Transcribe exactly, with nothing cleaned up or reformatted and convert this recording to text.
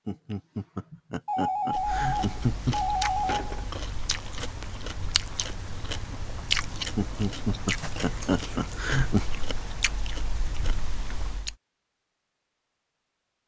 (no speech)